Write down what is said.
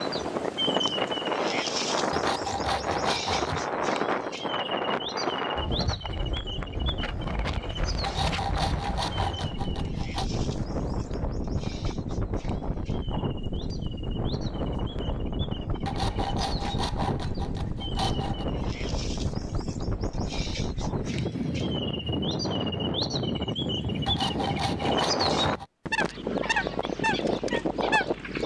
(no speech)